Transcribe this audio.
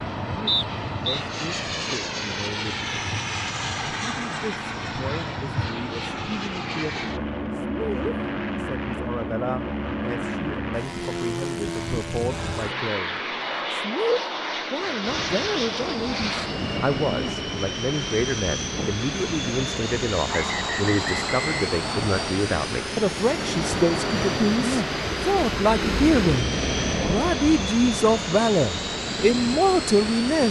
said Miss Arabella, as she at length comprehended the purport of my tale. Smith? Why, not there, don't ladies. I was, like many greater men, immediately reinstated in office when it was discovered that they could not do without me. But a fraction still speak a piece, thought like a hero, prodigies of valor, immortal renown.